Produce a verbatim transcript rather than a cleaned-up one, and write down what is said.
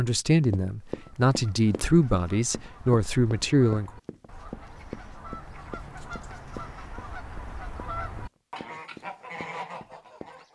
understanding them, not indeed through bodies, nor through material and